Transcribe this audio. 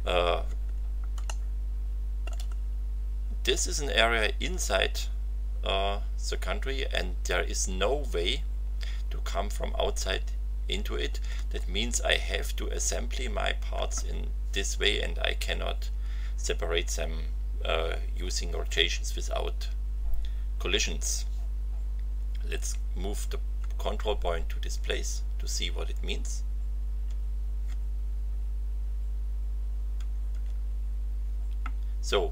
this is an area inside the country, and there is no way to come from outside into it. That means I have to assemble my parts in this way, and I cannot separate them using rotations without collisions. Let's move the control point to this place to see what it means. So